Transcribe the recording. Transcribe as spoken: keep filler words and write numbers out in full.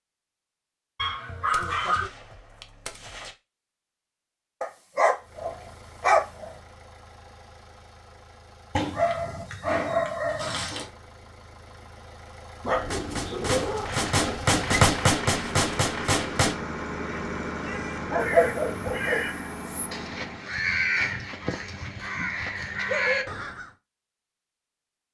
(no speech)